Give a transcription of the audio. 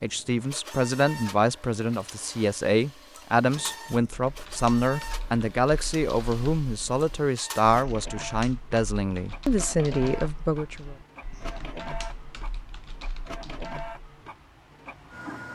H. Stevens, President and Vice President of the CSA, Adams, Winthrop, Sumner, and the galaxy over whom his solitary star was to shine dazzlingly. In the vicinity of Bogota.